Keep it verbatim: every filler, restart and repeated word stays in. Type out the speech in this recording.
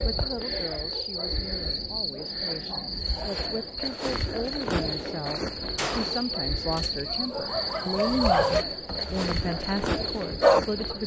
With the little girls, she was nearly always patient, but with pupils older than herself, she sometimes lost her temper. Lady Music, wearing a fantastic chorus, floated to the